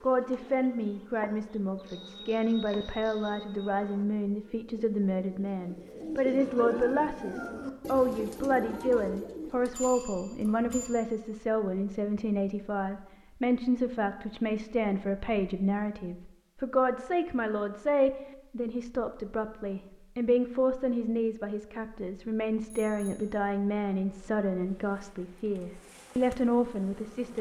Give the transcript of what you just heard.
God defend me, cried Mr. Mogford, scanning by the pale light of the rising moon the features of the murdered man. But it is Lord Bellasis! Oh, you bloody villain! Horace Walpole, in one of his letters to Selwyn in 1785, mentions a fact which may stand for a page of narrative. For God's sake, my lord, say— Then he stopped abruptly, and being forced on his knees by his captors, remained staring at the dying man in sudden and ghastly fear. He left an orphan with a sister